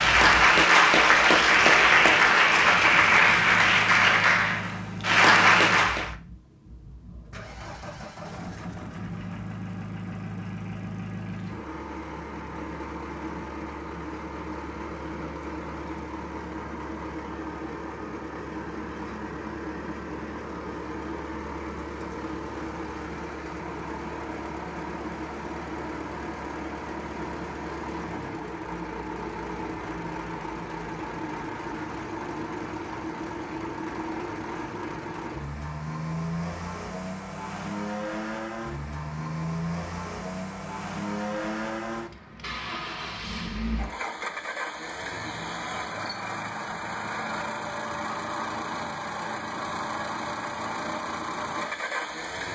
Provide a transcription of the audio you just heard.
(no speech)